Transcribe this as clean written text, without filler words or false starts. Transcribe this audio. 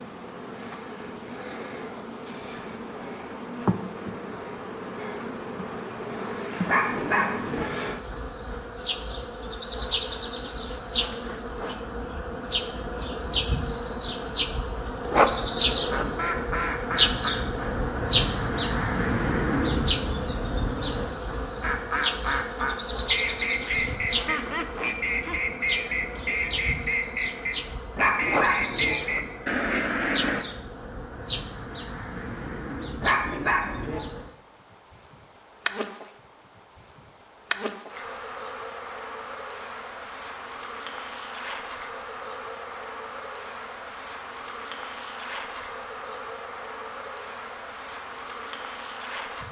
(no speech)